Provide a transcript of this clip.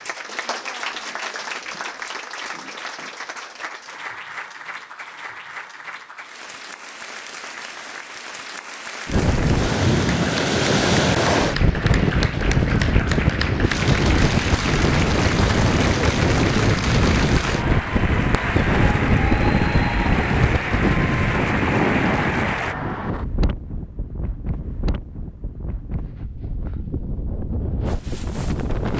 (no speech)